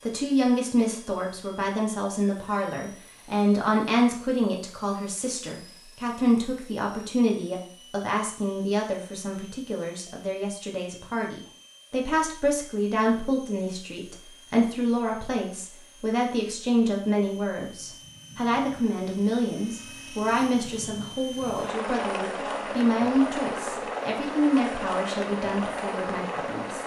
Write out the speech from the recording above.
The two youngest Miss Thorpes were by themselves in the parlour, and on Anne's quitting it to call her sister, Catherine took the opportunity of asking the other for some particulars of their yesterday's party. They passed briskly down Pulteney Street and through Laura Place, without the exchange of many words. Had I the command of millions, were I mistress of the whole world, your brother would be my only choice. Everything in their power shall be done to forward my happiness.